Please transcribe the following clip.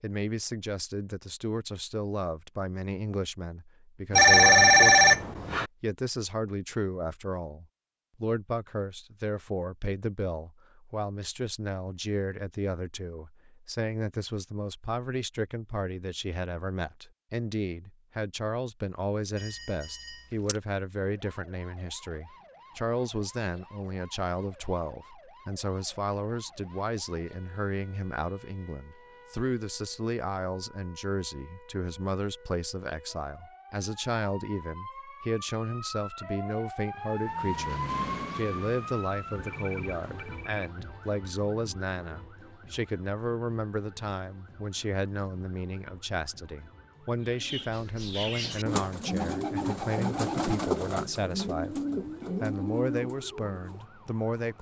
It may be suggested that the Stuarts are still loved by many Englishmen because they were unfortunate, yet this is hardly true after all. Lord Buckhurst therefore paid the bill, while Mistress Nell jeered at the other two, saying that this was the most poverty-stricken party that she had ever met. Indeed, had Charles been always at his best, he would have had a very different name in history. Charles was then only a child of 12, and so his followers did wisely in hurrying him out of England, through the Scilly Isles and Jersey, to his mother's place of exile. As a child even, he had shown himself to be no faint-hearted creature. He had lived the life of the coal yard, and, like Zola's Nana, she could never remember the time when she had known the meaning of chastity. One day she found him lolling in an armchair and complaining that the people were not satisfied, and the more they were spurned, the more they